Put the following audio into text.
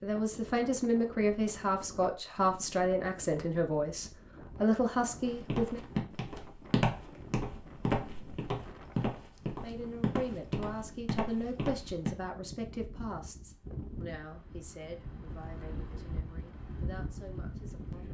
There was the faintest mimicry of his half-Scotch, half-Australian accent in her voice, a little husky, with made an agreement to ask each other no questions about respective pasts. "Now," he said, reviving a bitter memory, without so much as a flutter.